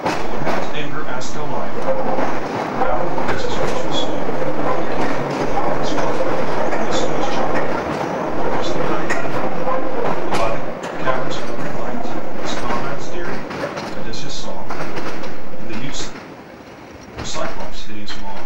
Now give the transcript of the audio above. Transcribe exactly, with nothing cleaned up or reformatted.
Anger as still life. Now, this is what you see. This one, this one is chocolate. There's the night. Body, caverns of the light. This comrade's dear. And this is song. And the use of Cyclops' hideous maw.